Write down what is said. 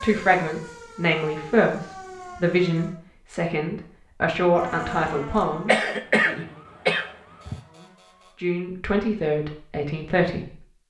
2 fragments, namely first, the vision, second, a short untitled poem, June 23rd, 1830.